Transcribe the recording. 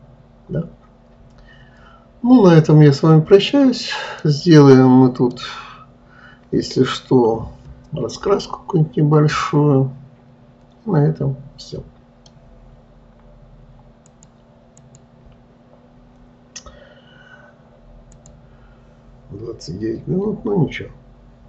Да? Ну, на этом я с вами прощаюсь. Сделаем мы тут, если что, раскраску какую-нибудь небольшую. На этом все. — 29 минут, но ничего.